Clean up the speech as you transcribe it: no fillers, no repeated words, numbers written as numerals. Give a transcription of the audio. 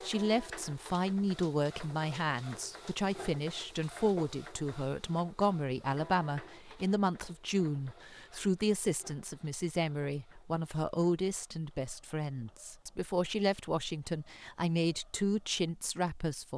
She left some fine needlework in my hands, which I finished and forwarded to her at Montgomery, Alabama, in the month of June, through the assistance of Mrs. Emery, one of her oldest and best friends. Before she left Washington, I made 2 chintz wrappers for